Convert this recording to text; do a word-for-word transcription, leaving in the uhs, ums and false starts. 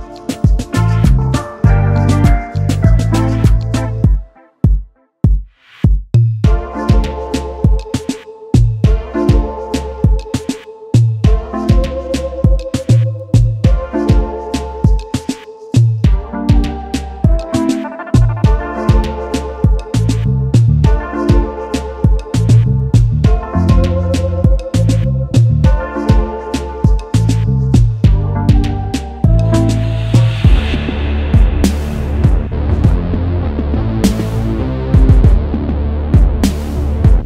(no speech)